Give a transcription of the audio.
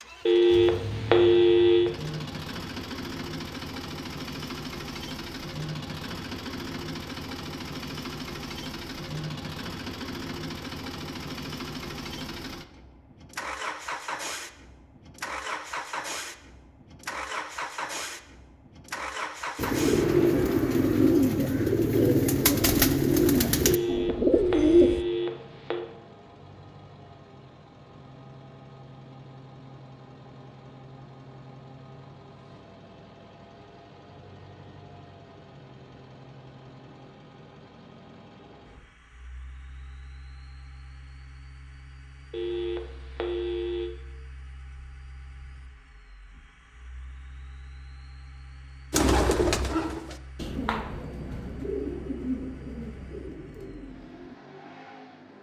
(no speech)